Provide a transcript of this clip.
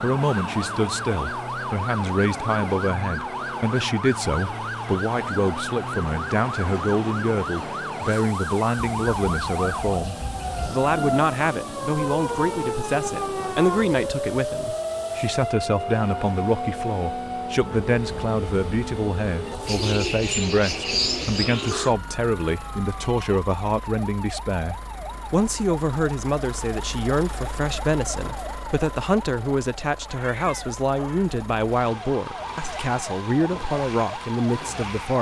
For a moment she stood still, her hands raised high above her head, and as she did so, the white robe slipped from her down to her golden girdle, bearing the blinding loveliness of her form. The lad would not have it, though he longed greatly to possess it, and the Green Knight took it with him. She sat herself down upon the rocky floor, shook the dense cloud of her beautiful hair over her face and breast, and began to sob terribly in the torture of a heart-rending despair. Once he overheard his mother say that she yearned for fresh venison, but that the hunter who was attached to her house was lying wounded by a wild boar. A vast castle reared upon a rock in the midst of the forest.